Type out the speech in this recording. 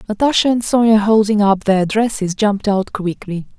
Natasha and Sonia holding up their dresses jumped out quickly.